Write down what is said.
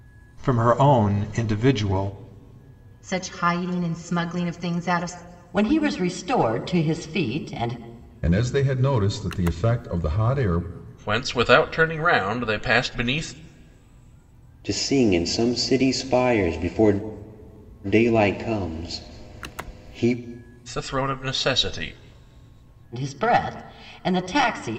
from her own individual. Such hiding and smuggling of things out of... When he was restored to his feet and as they had noticed that the effect of the hot air, whence without turning round they passed beneath, to sing in some city's spires before daylight comes, he... the throne of necessity. His breath, and the taxi